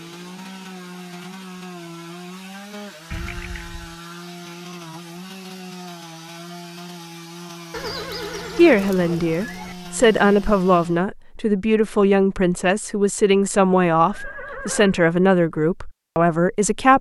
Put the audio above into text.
"Here, Hélène dear," said Anna Pavlovna to the beautiful young princess who was sitting some way off, the center of another group, however, is a cap